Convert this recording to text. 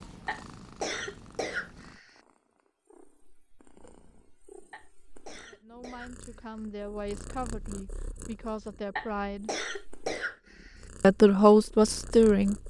No mind to come their ways covertly because of their pride. That the host was stirring.